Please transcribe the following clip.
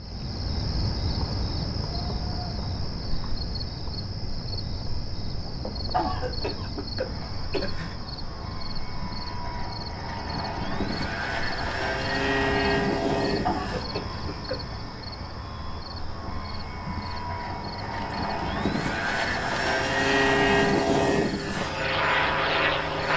(no speech)